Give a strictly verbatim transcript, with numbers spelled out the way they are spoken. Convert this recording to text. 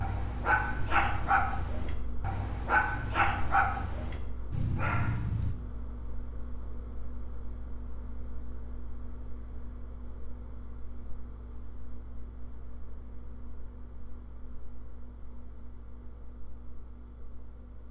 (no speech)